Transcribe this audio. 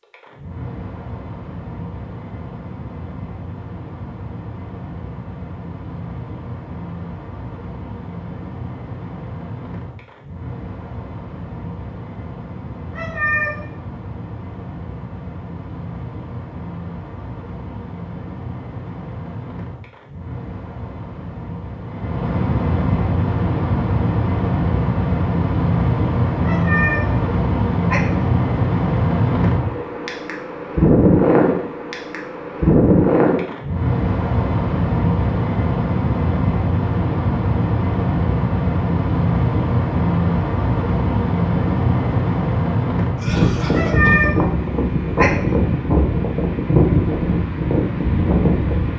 (no speech)